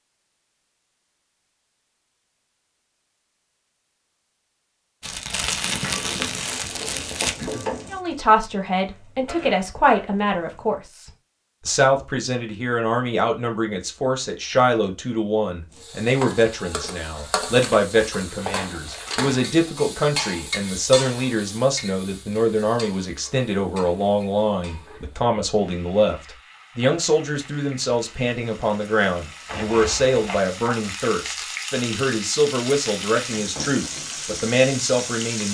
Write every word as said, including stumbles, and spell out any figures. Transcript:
He only tossed her head and took it as quite a matter of course. The South presented here an army outnumbering its force at Shiloh two to one, and they were veterans now, led by veteran commanders. It was a difficult country, and the Southern leaders must know that the Northern Army was extended over a long line, with Thomas holding the left. The young soldiers threw themselves panting upon the ground, and were assailed by a burning thirst. Then he heard his silver whistle directing his troops, but the man himself remained in